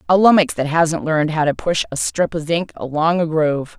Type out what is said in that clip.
A lummox that hasn't learned how to push a strip of zinc along a groove.